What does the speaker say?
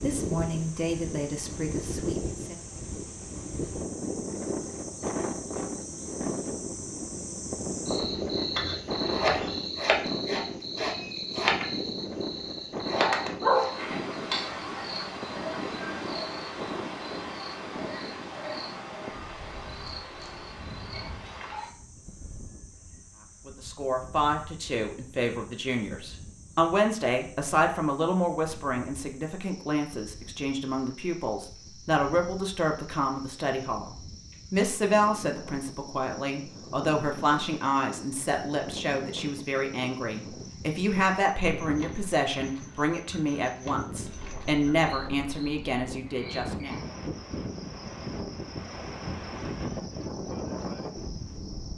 This morning, David laid a sprig of sweet with the score 5-2 in favor of the juniors. On Wednesday, aside from a little more whispering and significant glances exchanged among the pupils, not a ripple disturbed the calm of the study hall. "Miss Savell," said the principal quietly, although her flashing eyes and set lips showed that she was very angry, "if you have that paper in your possession, bring it to me at once, and never answer me again as you did just now."